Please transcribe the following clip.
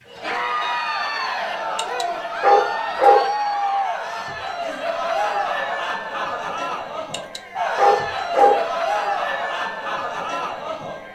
(no speech)